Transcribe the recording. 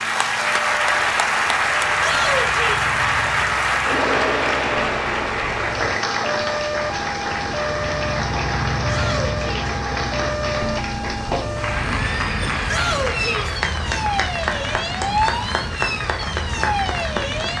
(no speech)